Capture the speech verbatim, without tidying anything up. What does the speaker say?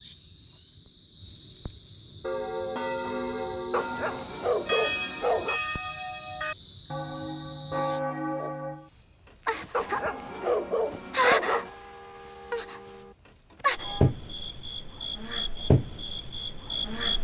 (no speech)